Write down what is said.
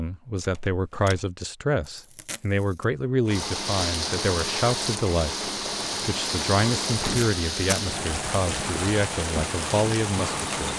was that they were cries of distress, and they wwere greatly relieved to find that there were shouts of delight, which the dryness and purity of the atmosphere caused to re-echo like a volley of musketry.